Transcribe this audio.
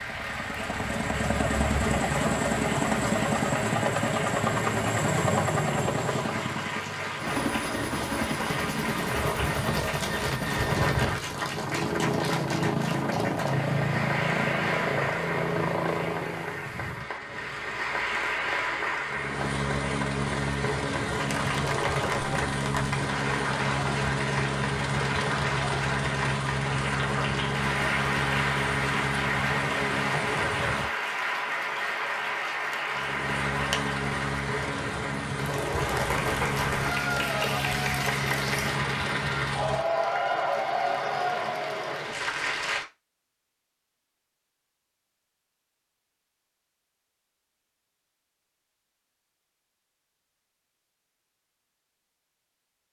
(no speech)